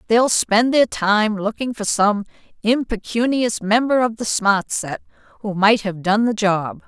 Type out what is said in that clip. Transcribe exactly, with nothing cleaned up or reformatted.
They'll spend their time looking for some impecunious member of the smart set who might have done the job.